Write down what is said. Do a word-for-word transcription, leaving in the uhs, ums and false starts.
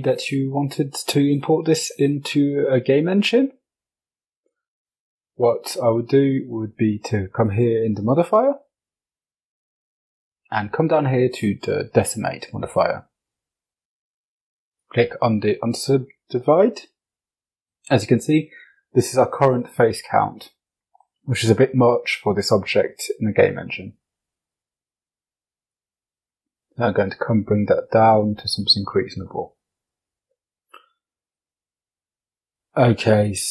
that you wanted to import this into a game engine, what I would do would be to come here in the modifier and come down here to the decimate modifier. Click on the unsubdivide. As you can see, this is our current face count, which is a bit much for this object in the game engine. Now I'm going to come bring that down to something reasonable. Okay,